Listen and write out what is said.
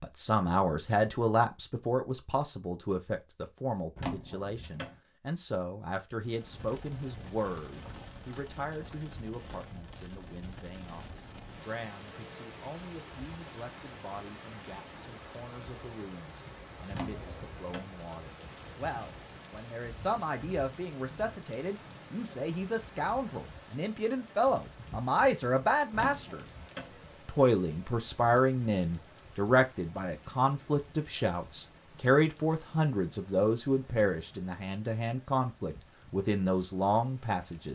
but some hours had to elapse before it was possible to effect the formal capitulation, and so, after he had spoken his word, he retired to his new apartments in the Wind Vane office. Graham could see only a few neglected bodies in gaps and corners of the ruins, and amidst the flowing water. Well, when there is some idea of being resuscitated, you say he's a scoundrel, an impudent fellow, a miser, a bad master. Toiling, perspiring men, directed by a conflict of shouts, carried forth hundreds of those who had perished in the hand-to-hand conflict within those long passages.